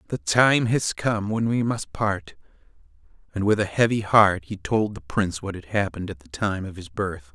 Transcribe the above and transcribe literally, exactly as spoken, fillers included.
The time has come when we must part." And with a heavy heart he told the prince what had happened at the time of his birth.